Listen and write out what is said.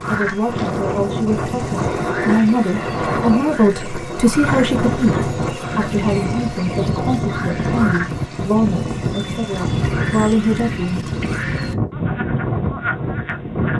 I was watching her while she was talking. My mother, I marveled to see how she could eat, after having eaten such a quantity of candy, walnuts, etc., while in her bedroom.